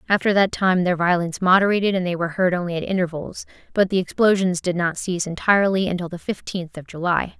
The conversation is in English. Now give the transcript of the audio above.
After that time, their violence moderated and they were heard only at intervals, but the explosions did not cease entirely until the 15th of July.